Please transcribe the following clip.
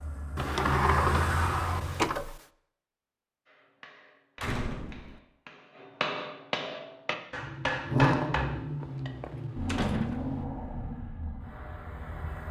(no speech)